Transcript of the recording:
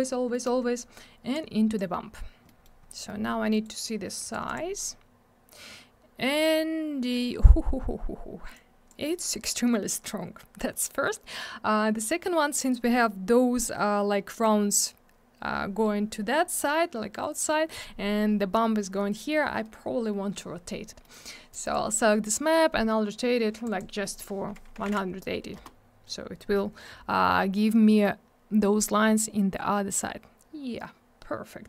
always, and into the bump. So now I need to see the size, and it's extremely strong. That's first. The second one, since we have those like rounds going to that side, like outside, and the bump is going here, I probably want to rotate it. So I'll select this map and I'll rotate it like just for 180. So it will give me those lines in the other side. Yeah, perfect.